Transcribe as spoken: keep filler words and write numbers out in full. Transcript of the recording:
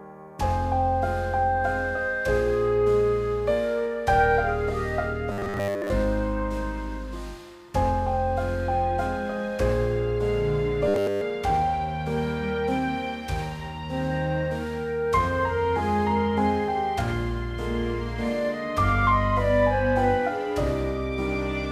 (no speech)